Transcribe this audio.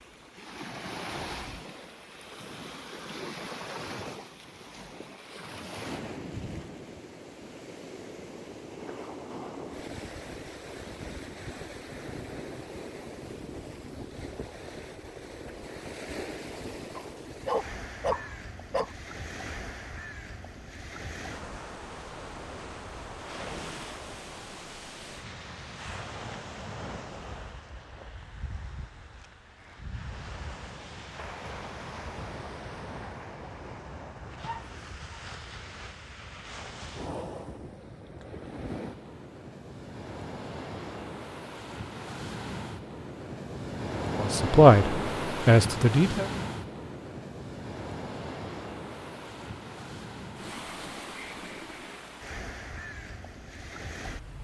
Supplied. As to the detail,